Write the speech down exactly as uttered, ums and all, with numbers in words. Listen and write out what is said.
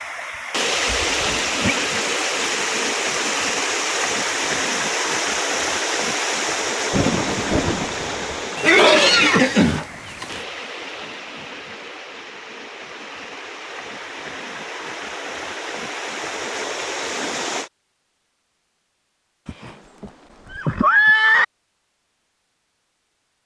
(no speech)